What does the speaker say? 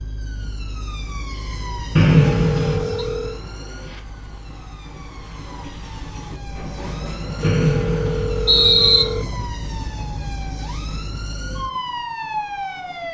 (no speech)